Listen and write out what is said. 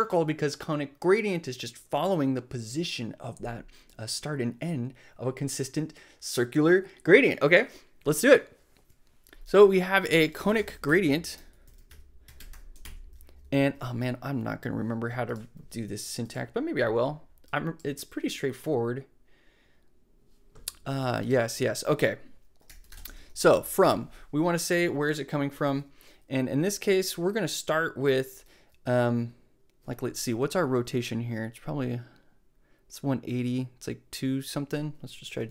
circle because conic gradient is just following the position of that start and end of a consistent circular gradient. Okay, let's do it. So we have a conic gradient. And, oh man, I'm not going to remember how to do this syntax, but maybe I will. It's pretty straightforward. Yes. Okay. So from, we want to say, where is it coming from? And in this case, we're going to start with, like, let's see, what's our rotation here? It's probably, it's 180. It's like 2 something. Let's just try